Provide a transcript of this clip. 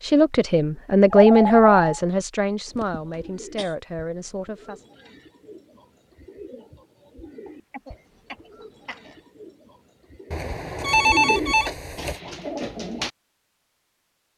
She looked at him, and the gleam in her eyes and her strange smile made him stare at her in a sort of fascination.